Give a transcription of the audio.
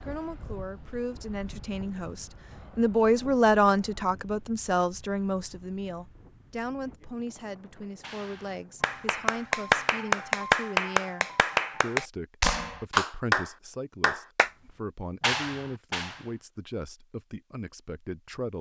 Colonel McClure proved an entertaining host, and the boys were led on to talk about themselves during most of the meal. Down went the pony's head between his forward legs, his hind hoofs beating a tattoo in the air. Characteristic of the apprentice cyclist, for upon every one of them waits the jest of the unexpected treadle.